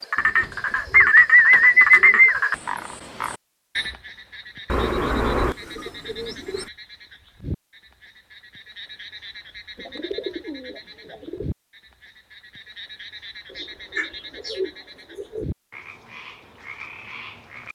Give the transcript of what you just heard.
(no speech)